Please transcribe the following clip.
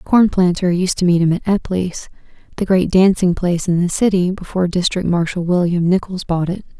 Cornplanter used to meet him at Epply's, the great dancing place in the city before District Marshal William Nichols bought it.